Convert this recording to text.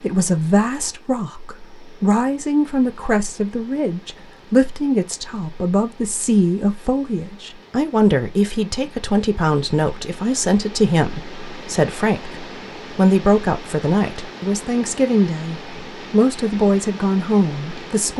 It was a vast rock, rising from the crest of the ridge, lifting its top above the sea of foliage. "I wonder if he'd take a 20-pound note if I sent it to him," said Frank, when they broke up for the night. It was Thanksgiving Day. Most of the boys had gone home. The